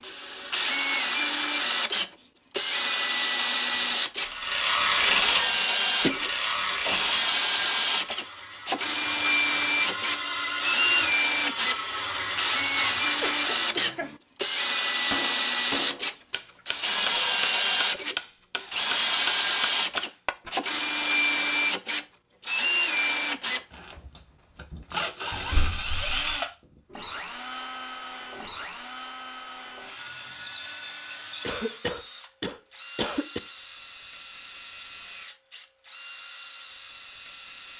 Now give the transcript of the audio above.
(no speech)